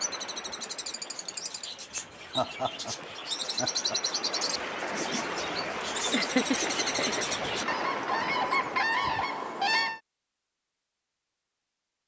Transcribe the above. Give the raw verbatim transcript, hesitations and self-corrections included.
(no speech)